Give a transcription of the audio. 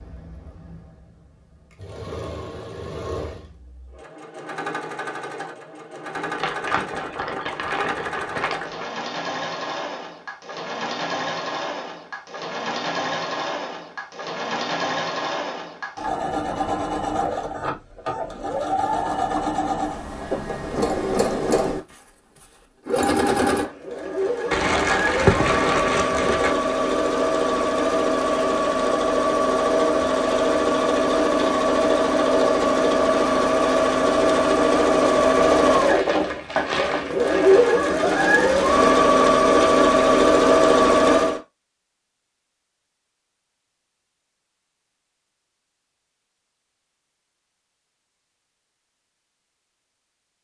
(no speech)